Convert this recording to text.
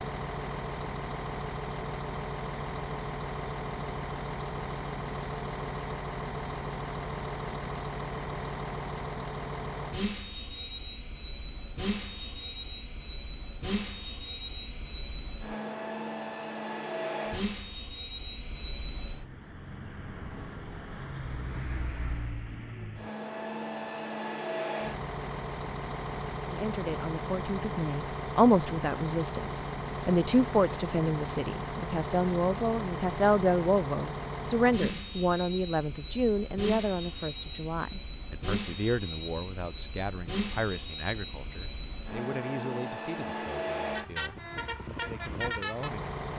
Entered it on the 14th of May, almost without resistance, and the two forts defending the city, the Castel Nuovo and the Castel dell'Uovo, surrendered, one on the 11th of June and the other on the 1st of July. Had persevered in the war without scattering for piracy and agriculture, they would have easily defeated the Trojans in the field, since they could hold their own against the